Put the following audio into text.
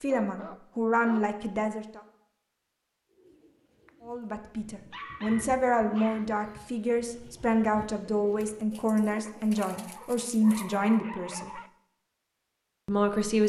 Philemon, who ran like a desert dog, all but Peter, when several more dark figures sprang out of doorways and corners and joined, or seemed to join the pursuit. Democracy was